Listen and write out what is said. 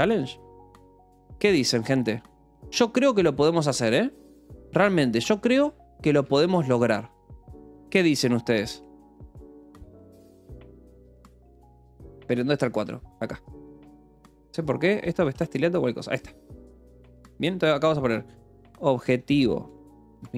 challenge. ¿Qué dicen, gente? Yo creo que lo podemos hacer, ¿eh? Realmente, yo creo que lo podemos lograr. ¿Qué dicen ustedes? Pero ¿dónde está el 4? Acá. No sé por qué. Esto me está estileando cualquier cosa. Ahí está. Bien, entonces acá vamos a poner objetivo